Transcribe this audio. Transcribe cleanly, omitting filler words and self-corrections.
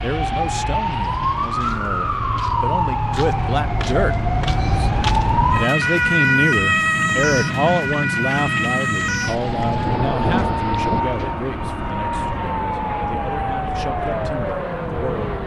There is no stone here, as in Norway, but only good black dirt. And as they came nearer, Eric all at once laughed loudly and called out, "Now half of you shall gather grapes for the next few days, and the other half shall cut timber."